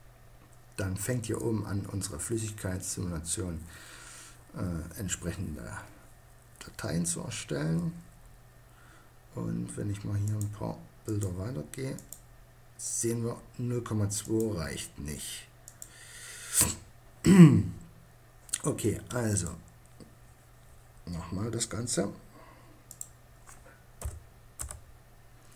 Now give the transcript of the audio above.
dann fängt hier oben an unsere Flüssigkeitssimulation entsprechende Dateien zu erstellen. Und wenn ich mal hier ein paar Bilder weitergehe, sehen wir, 0,2 reicht nicht. Okay, also nochmal das Ganze.